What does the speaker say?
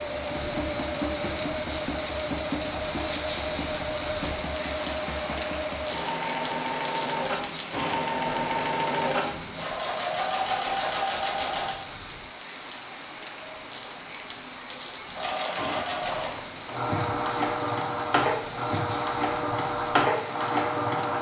(no speech)